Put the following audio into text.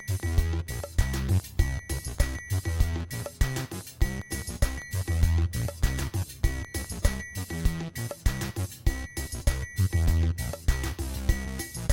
(no speech)